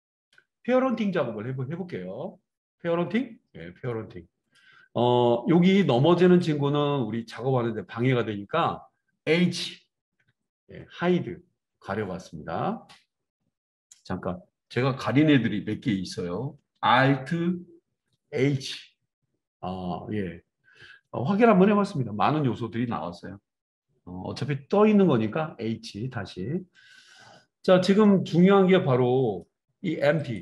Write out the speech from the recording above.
페어런팅 작업을 해볼게요. 페어런팅? 네, 페어런팅. 여기 넘어지는 친구는 우리 작업하는데 방해가 되니까 H, 네, hide 가려봤습니다. 잠깐, 제가 가린 애들이 몇 개 있어요. Alt, H. 예. 확인 한번 해봤습니다. 많은 요소들이 나왔어요. 어차피 떠 있는 거니까 H 다시. 자, 지금 중요한 게 바로 이 empty.